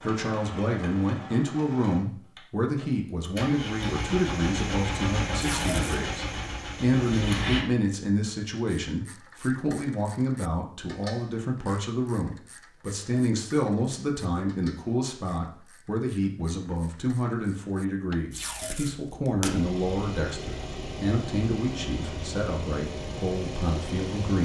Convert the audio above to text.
Sir Charles Blagden went into a room where the heat was 1 degree or 2 degrees above 260 degrees, and remained 8 minutes in this situation, frequently walking about to all the different parts of the room, but standing still most of the time in the coolest spot where the heat was above 240 degrees, a peaceful corner in the lower dexter, and obtained a wheat sheaf set upright, whole upon a field of green.